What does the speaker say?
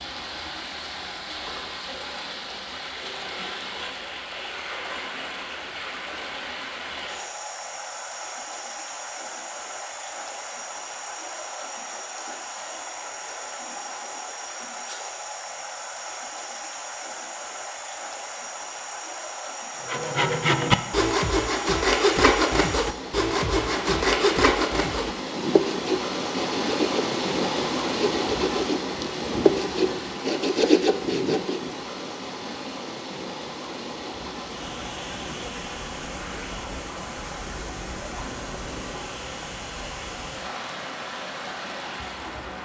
(no speech)